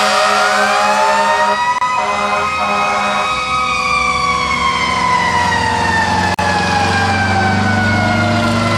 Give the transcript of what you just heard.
(no speech)